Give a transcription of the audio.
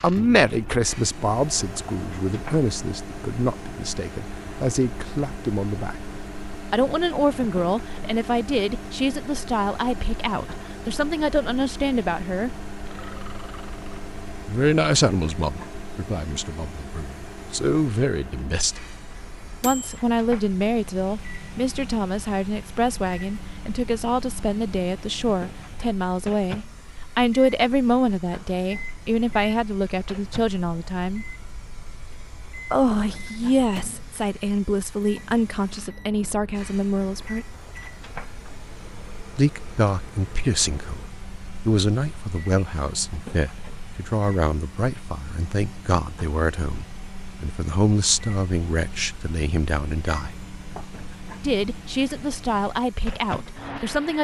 "A Merry Christmas, Bob," said Scrooge, with an earnestness that could not be mistaken, as he clapped him on the back. "I don't want an orphan girl, and if I did, she isn't the style I'd pick out. There's something I don't understand about her." "Very nice animals, Bob," replied Mr. Bumblebee. "So very domestic." "Once, when I lived in Marysville, Mr. Thomas hired an express wagon and took us all to spend the day at the shore, 10 miles away. I enjoyed every moment of that day, even if I had to look after the children all the time." "Oh, yes," sighed Anne blissfully, unconscious of any sarcasm on Marilla's part. Bleak, dark, and piercing cold, it was a night for the well-housed and fed to draw around the bright fire and thank God they were at home, and for the homeless, starving wretch to lay him down and die. "She isn't the style I'd pick out. There's something